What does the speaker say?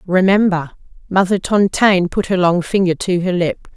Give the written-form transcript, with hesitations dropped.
Remember, Mother Tontaine put her long finger to her lip.